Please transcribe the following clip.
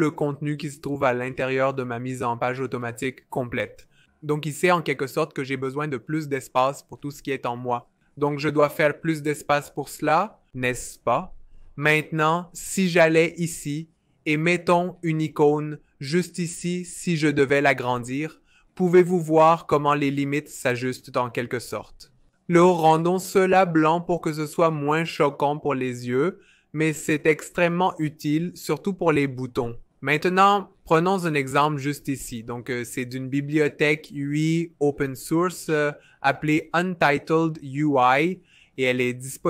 le contenu qui se trouve à l'intérieur de ma mise en page automatique complète. Donc il sait en quelque sorte que j'ai besoin de plus d'espace pour tout ce qui est en moi. Donc je dois faire plus d'espace pour cela, n'est-ce pas? Maintenant, si j'allais ici, et mettons une icône juste ici si je devais l'agrandir, pouvez-vous voir comment les limites s'ajustent en quelque sorte? Rendons cela blanc pour que ce soit moins choquant pour les yeux, mais c'est extrêmement utile, surtout pour les boutons. Maintenant, prenons un exemple juste ici. Donc, c'est d'une bibliothèque UI open source appelée Untitled UI et elle est disponible